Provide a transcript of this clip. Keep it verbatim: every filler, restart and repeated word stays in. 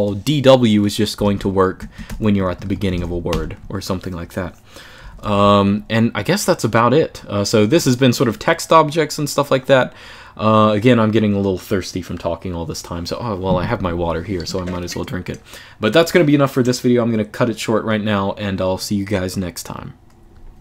D W is just going to work when you're at the beginning of a word or something like that. Um, and I guess that's about it. Uh, so this has been sort of text objects and stuff like that. Uh, again, I'm getting a little thirsty from talking all this time, so, oh, well, I have my water here, so I might as well drink it. But that's going to be enough for this video. I'm going to cut it short right now, and I'll see you guys next time.